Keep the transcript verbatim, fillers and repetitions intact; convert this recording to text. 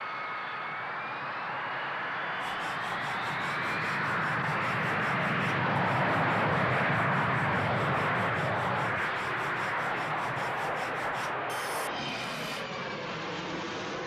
(no speech)